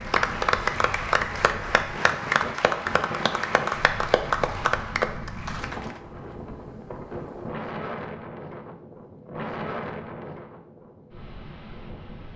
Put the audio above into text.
(no speech)